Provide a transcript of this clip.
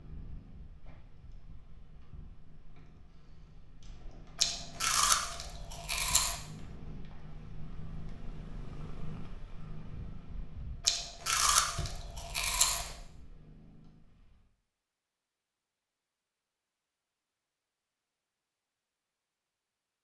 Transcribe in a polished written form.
(no speech)